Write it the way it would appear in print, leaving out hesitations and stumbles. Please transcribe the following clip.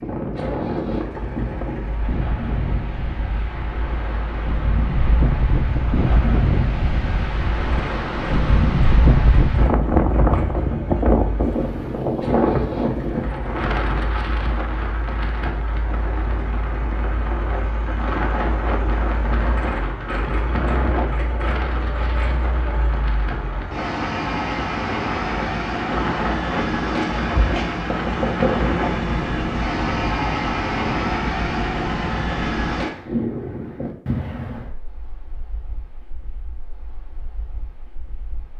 (no speech)